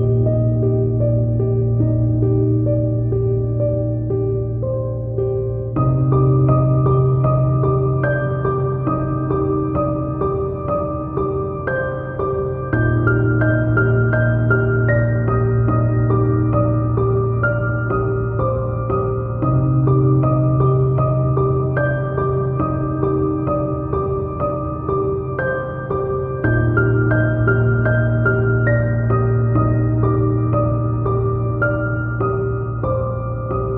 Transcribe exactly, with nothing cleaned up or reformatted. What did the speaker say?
(no speech)